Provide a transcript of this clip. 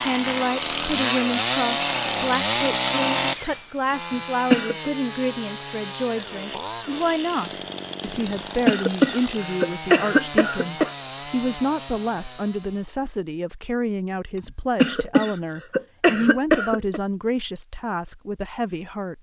candlelight, pretty women talk, black coat sleeves, cut glass and flowers with good ingredients for a joy drink. And why not? As he had fared in his interview with the Archdeacon, he was not the less under the necessity of carrying out his pledge to Elinor, and he went about his ungracious task with a heavy heart.